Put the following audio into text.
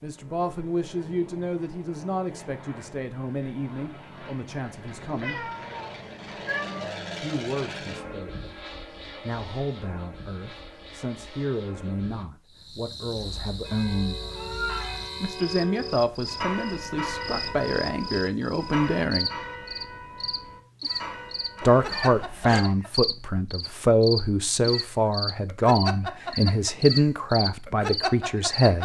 Mr. Boffin wishes you to know that he does not expect you to stay at home any evening on the chance of his coming. Few words he spoke. Now hold thou, earth, since heroes may not, what earls have owned. Mr. Zamyotov was tremendously struck by your anger and your open daring. Dark heart found footprint of foe who so far had gone in his hidden craft by the creature's head.